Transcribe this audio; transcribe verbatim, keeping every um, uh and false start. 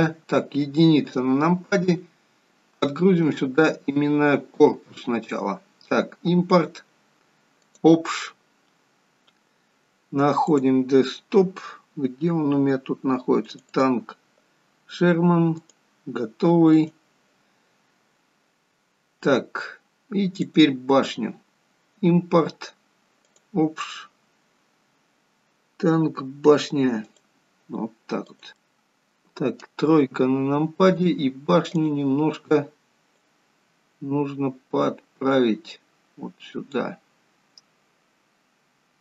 Так, единица на нампаде. Подгрузим сюда именно корпус сначала. Так, импорт. Опш. Находим десктоп. Где он у меня тут находится? Танк Шерман. Готовый. Так, и теперь башню. Импорт. Опш. Танк, башня. Вот так вот. Так, тройка на нампаде, и башню немножко нужно подправить вот сюда.